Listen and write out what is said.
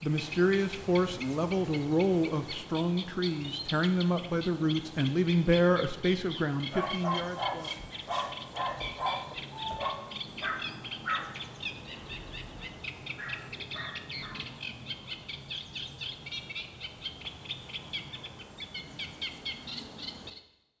The mysterious force leveled a row of strong trees, tearing them up by the roots and leaving bare a space of ground 15 yards wide.